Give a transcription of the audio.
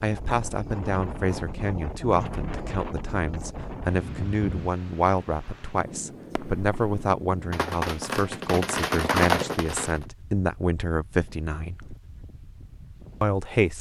I have passed up and down Fraser Canyon too often to count the times, and have canoed one wild rapid twice, but never without wondering how those first gold seekers managed the ascent in that winter of '59. Wild haste